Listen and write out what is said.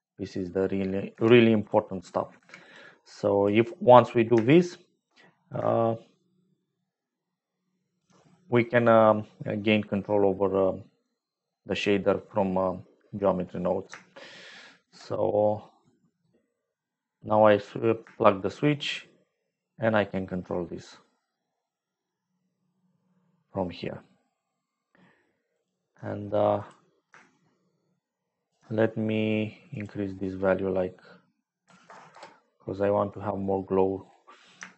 This is the really important stuff. So if once we do this, we can gain control over the shader from geometry nodes. So now I plug the switch and I can control this from here. And let me increase this value, like, because I want to have more glow